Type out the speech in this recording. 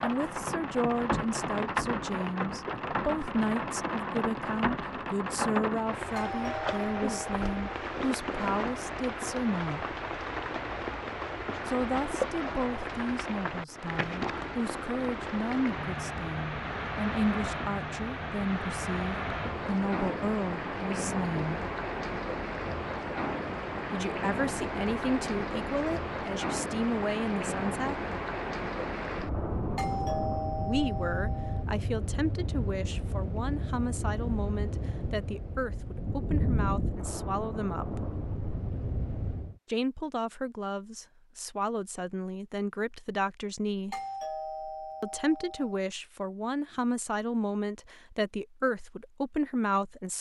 and with Sir George and stout Sir James, both knights of good account, good Sir Ralph Frabby there was slain, whose prowess did surmount. So thus did both these nobles die, whose courage none could stand. An English archer then perceived the noble Earl was slain. Did you ever see anything to equal it as you steam away in the sunset? We were. I feel tempted to wish for one homicidal moment that the earth would open her mouth and swallow them up. Jane pulled off her gloves, swallowed suddenly, then gripped the doctor's knee. Tempted to wish for one homicidal moment that the earth would open her mouth and